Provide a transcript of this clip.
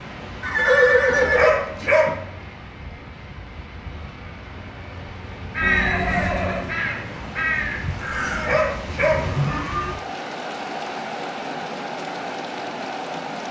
(no speech)